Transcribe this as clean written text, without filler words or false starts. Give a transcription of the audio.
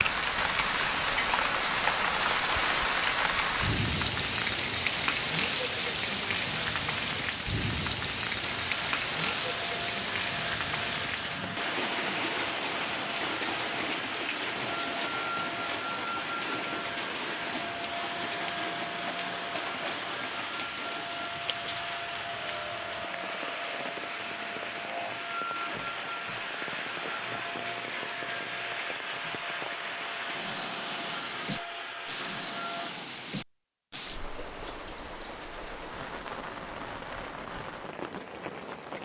(no speech)